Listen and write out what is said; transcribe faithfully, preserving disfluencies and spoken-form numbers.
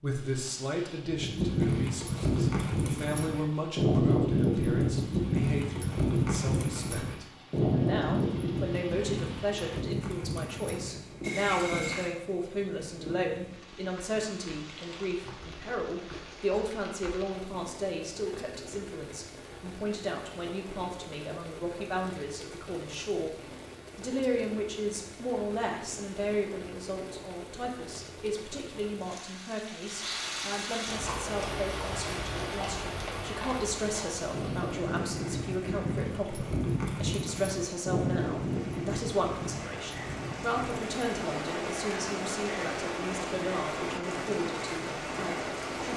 With this slight addition to their resources, the family were much improved in appearance, behavior, and self-respect. And now, when no motive of pleasure could influence my choice, now when I was going forth homeless and alone, in uncertainty and grief and peril, the old fancy of long past days still kept its influence, and pointed out my new path to me among the rocky boundaries of the Cornish shore, a delirium which is more or less an invariable result of typhus is particularly marked in her case, and manifests itself both on street and off street. She can't distress herself about your absence if you account for it properly, as she distresses herself now. That is one consideration. Ralph would return to London as soon as he received the letter from Mister Bernard which I reported to her. She